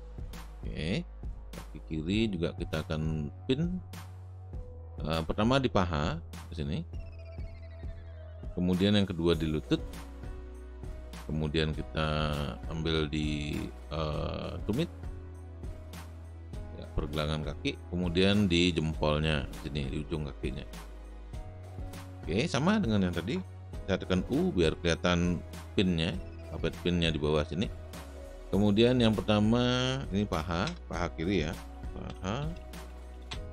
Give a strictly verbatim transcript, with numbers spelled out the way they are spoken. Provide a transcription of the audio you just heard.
Oke, kaki kiri juga kita akan pin. Uh, pertama di paha di sini, kemudian yang kedua di lutut, kemudian kita ambil di uh, tumit, ya, pergelangan kaki, kemudian di jempolnya sini di ujung kakinya. Oke, sama dengan yang tadi, kita tekan U biar kelihatan pinnya, puppet pinnya di bawah sini. Kemudian yang pertama ini paha, paha kiri ya, paha.